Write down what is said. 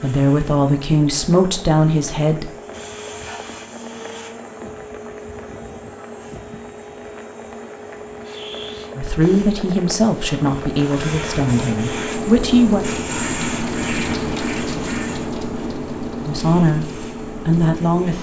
Therewithal the king smote down his head, through that he himself should not be able to withstand him. Wit ye what? Dishonour, and that longeth